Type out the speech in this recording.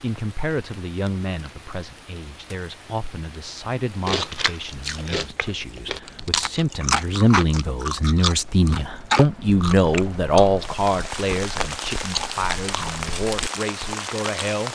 In comparatively young men of the present age, there is often a decided modification in the nervous tissues, with symptoms resembling those in neurasthenia. Don't you know that all card players and chicken fighters and horse racers go to hell?